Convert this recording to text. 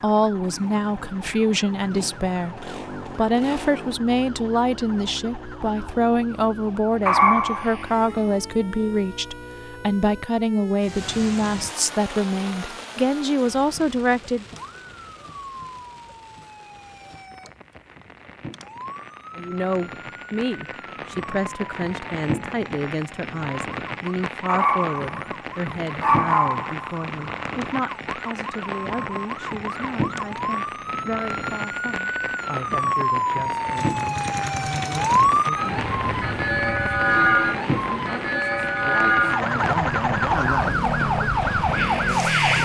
All was now confusion and despair, but an effort was made to lighten the ship by throwing overboard as much of her cargo as could be reached, and by cutting away the 2 masts that remained. Genji was also directed "No, me." She pressed her clenched hands tightly against her eyes, leaning far forward, her head bowed before him. If not positively ugly, she was not, I think, very far from it. I ventured a jest.